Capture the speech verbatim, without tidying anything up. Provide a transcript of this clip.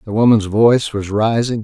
The woman's voice was rising.